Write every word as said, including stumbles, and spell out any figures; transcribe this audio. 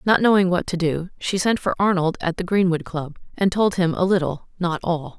Not knowing what to do, she sent for Arnold at the Greenwood Club and told him a little, not all.